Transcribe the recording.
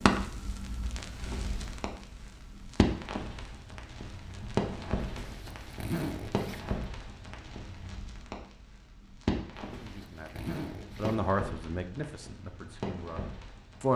But on the hearth was a magnificent leopard skin rug.